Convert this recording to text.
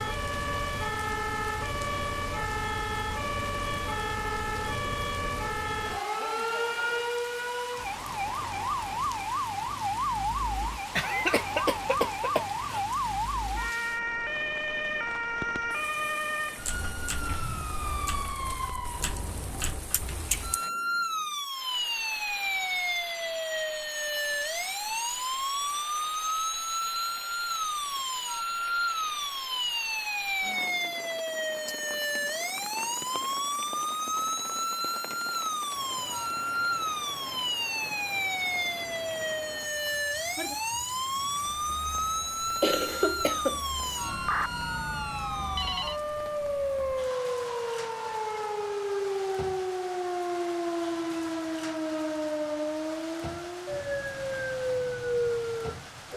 (no speech)